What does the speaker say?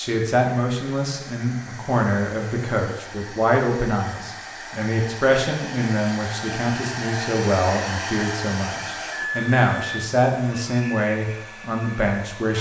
She had sat motionless in a corner of the coach with wide open eyes, and the expression in them which the countess knew so well and feared so much. And now she sat in the same way on the bench where